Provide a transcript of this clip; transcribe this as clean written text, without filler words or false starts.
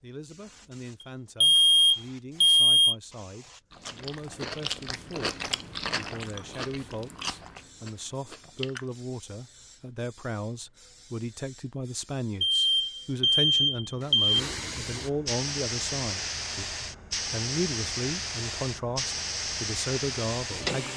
The Elizabeth and the Infanta, leading side by side, almost abreast of the fort before their shadowy bulks and the soft gurgle of water at their prows were detected by the Spaniards, whose attention until that moment had been all on the other side, and needlessly in contrast with the sober garb of